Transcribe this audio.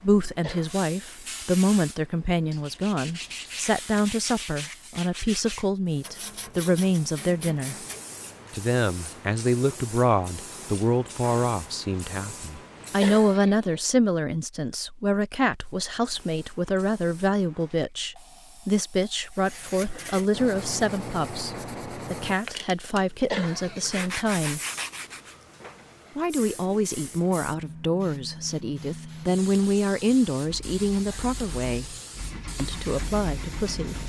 Booth and his wife, the moment their companion was gone, sat down to supper on a piece of cold meat, the remains of their dinner. To them, as they looked abroad, the world far off seemed happy. I know of another similar instance where a cat was housemate with a rather valuable bitch. This bitch brought forth a litter of 7 pups. The cat had 5 kittens at the same time. "Why do we always eat more out of doors," said Edith, "than when we are indoors eating in the proper way?" And to apply to Pussy.